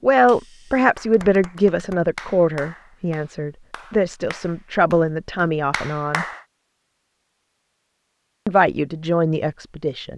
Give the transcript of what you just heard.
"Well, perhaps you had better give us another quarter," he answered. "There's still some trouble in the tummy off and on." "I invite you to join the expedition,"